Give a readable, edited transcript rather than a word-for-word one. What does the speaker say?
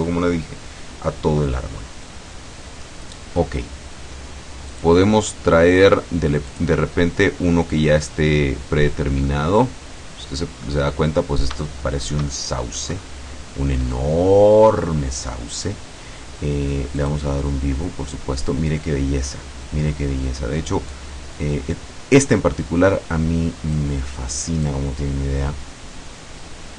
como le dije, a todo el árbol. Ok, podemos traer de repente uno que ya esté predeterminado. Usted se da cuenta, pues esto parece un sauce, un enorme sauce. Le vamos a dar un vivo, por supuesto. Mire qué belleza, mire qué belleza. De hecho, este en particular a mí me fascina, como tienen idea.